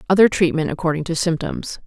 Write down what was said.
Other treatment according to symptoms.